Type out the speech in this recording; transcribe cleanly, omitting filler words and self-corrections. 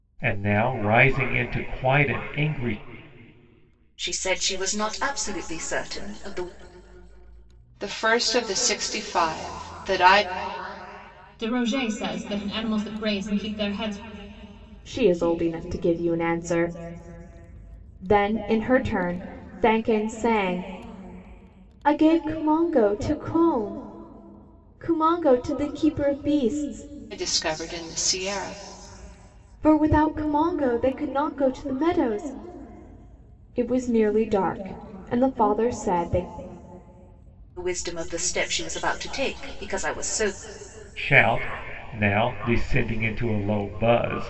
And now, rising into quite an angry, she said she was not absolutely certain of the first of the 65 that I... Desroger says that in animals that graze and keep their heads... She is old enough to give you an answer. Then, in her turn, Thankin sang, I gave Kumongo to Kone, Kumongo to the keeper of beasts, I discovered in the Sierra. For without Kumongo they could not go to the meadows. It was nearly dark, and the father said that the wisdom of the step she was about to take, because I was so... Shout, now descending into a low buzz.